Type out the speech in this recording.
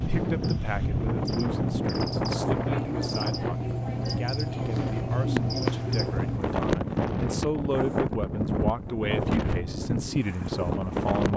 picked up the packet with its loosened strings, slipped it into his side pocket, gathered together the arsenal which had decorated Quintana, and so loaded with weapons walked away a few paces and seated himself on a fallen